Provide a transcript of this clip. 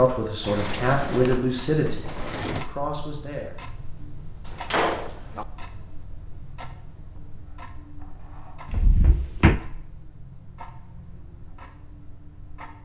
with a sort of half-witted lucidity. The cross was there.